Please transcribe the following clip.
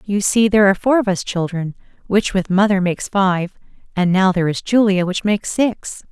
You see, there are 4 of us children, which with mother makes 5, and now there is Julia, which makes 6.